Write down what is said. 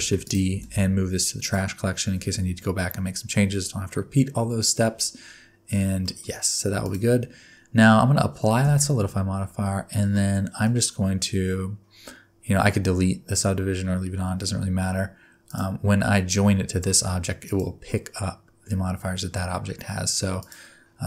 Shift D and move this to the trash collection in case I need to go back and make some changes. Don't have to repeat all those steps. And yes, so that will be good. Now I'm going to apply that solidify modifier, and then I'm just going to, I could delete the subdivision or leave it on, it doesn't really matter. When I join it to this object, it will pick up the modifiers that that object has. So